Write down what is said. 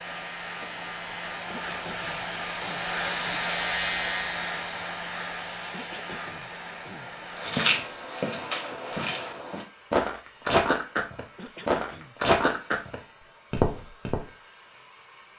(no speech)